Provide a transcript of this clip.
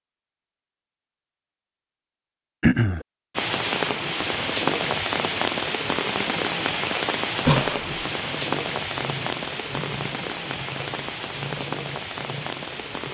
(no speech)